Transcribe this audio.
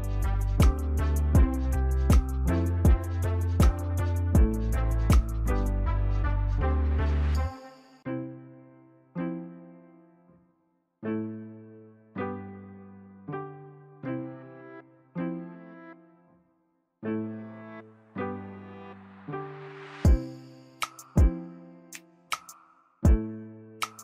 (no speech)